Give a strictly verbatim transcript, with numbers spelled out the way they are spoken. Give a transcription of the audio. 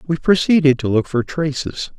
We proceeded to look for traces.